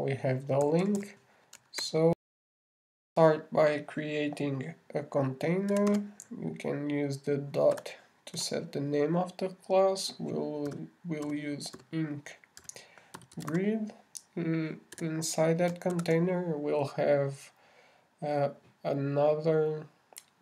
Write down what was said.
we have the link. So start by creating a container. You can use the dot to set the name of the class. We'll use ink grid. Inside that container we'll have another